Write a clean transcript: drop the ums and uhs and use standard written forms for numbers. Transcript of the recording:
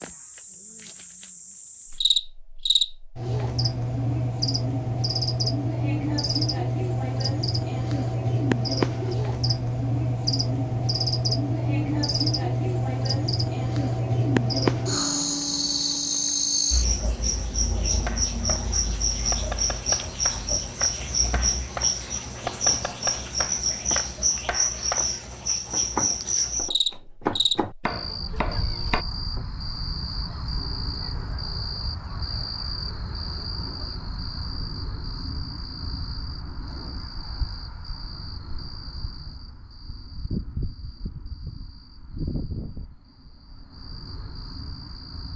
(no speech)